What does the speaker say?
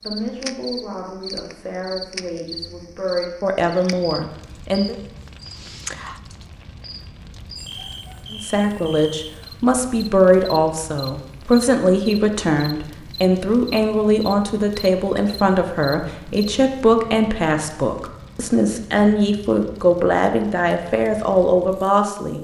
The miserable robbery of Sarah's wages was buried forevermore, and sacrilege must be buried also. Presently he returned, and threw angrily onto the table in front of her a checkbook and passbook. "Business, and ye for go blabbing thy affairs all over Bosley.